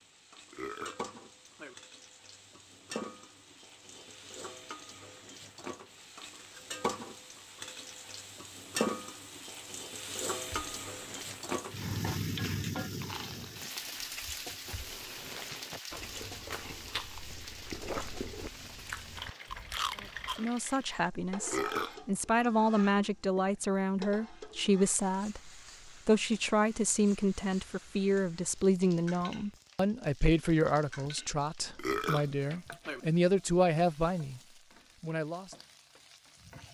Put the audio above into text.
No such happiness. In spite of all the magic delights around her, she was sad, though she tried to seem content for fear of displeasing the gnome. One, I paid for your articles, Trot, my dear, and the other two I have by me. When I lost...